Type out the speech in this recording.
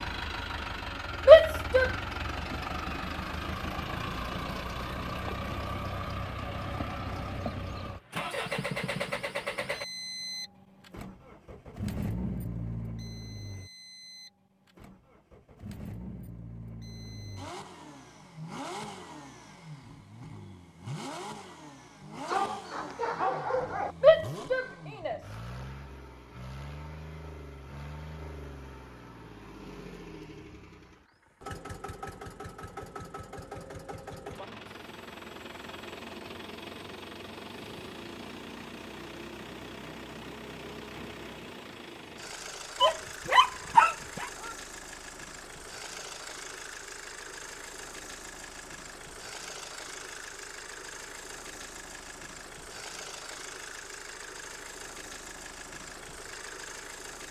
(no speech)